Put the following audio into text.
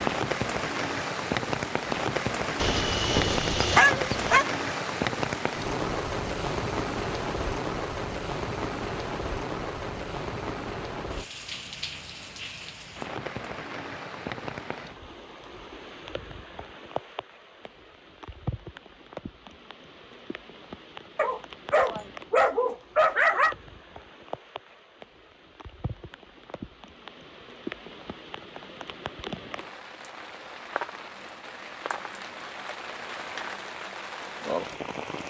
Wow.